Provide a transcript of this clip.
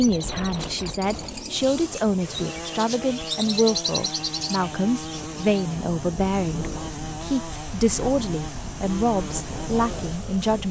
His hand, she said, showed its owner to be extravagant and willful, Malcolm's vain and overbearing, Heath's disorderly, and Rob's lacking in judgment.